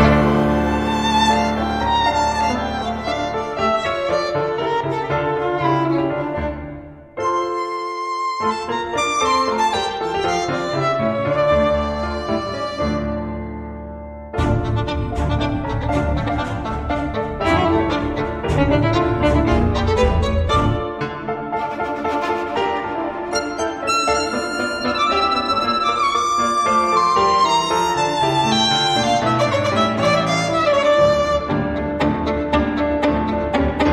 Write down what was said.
(no speech)